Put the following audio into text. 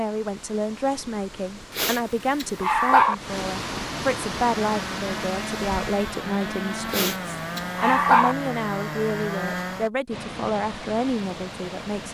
Mary went to learn dressmaking, and I began to be frightened for her, for it's a bad life for a girl to be out late at night in the streets. And after many an hour of weary work, they're ready to follow after any novelty that makes